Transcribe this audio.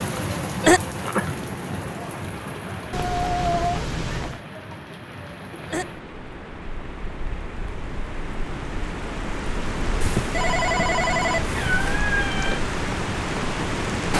(no speech)